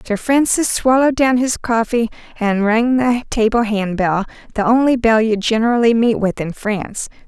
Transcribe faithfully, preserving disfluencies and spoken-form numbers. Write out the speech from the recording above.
Sir Francis swallowed down his coffee and rang the table handbell, the only bell you generally meet with in France.